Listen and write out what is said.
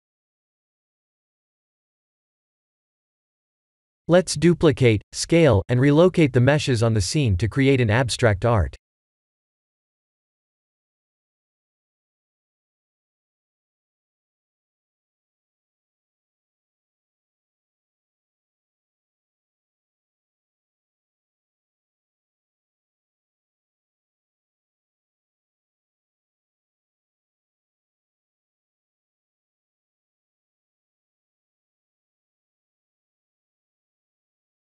Let's duplicate, scale, and relocate the meshes on the scene to create an abstract art.